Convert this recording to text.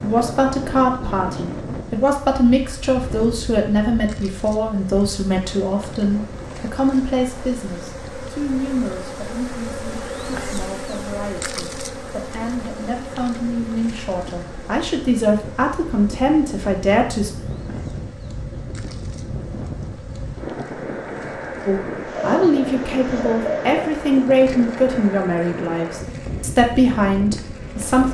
It was but a card party. It was but a mixture of those who had never met before and those who met too often. A commonplace business, too numerous for intimacy, too small for variety. But Anne had never found an evening shorter. I should deserve utter contempt if I dared to I believe you capable of everything great and good in your married lives. Step behind, something